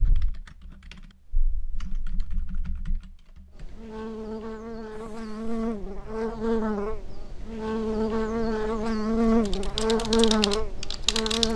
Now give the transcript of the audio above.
(no speech)